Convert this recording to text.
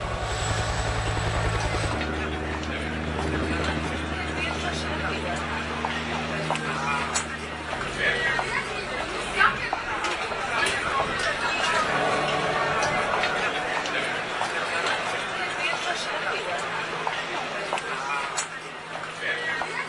(no speech)